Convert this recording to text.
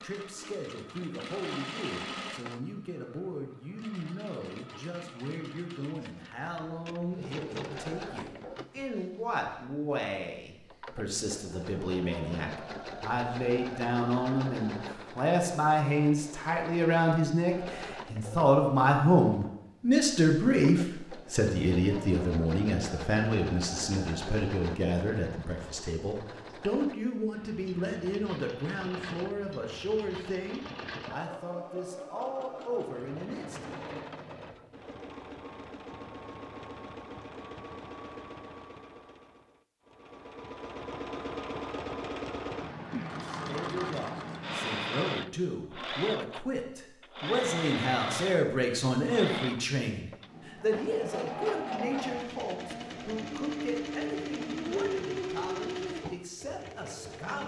Trips scheduled through the whole year, so when you get aboard, you know just where you're going and how long it will take you. In what way? Persisted the bibliomaniac. I laid down on him and clasped my hands tightly around his neck and thought of my home. Mr. Brief, said the idiot the other morning as the family of Mrs. Smithers Pettigrue gathered at the breakfast table, don't you want to be let in on the ground floor of a sure thing? I thought this all over in an instant. Road, too, well equipped. Westinghouse air brakes on every train. That he is a good-natured folks who could get anything he wanted in college except a scholarship.